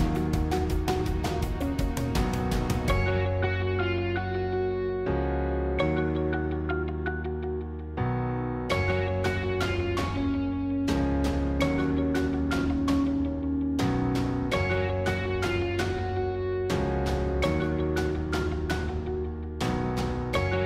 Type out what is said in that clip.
(no speech)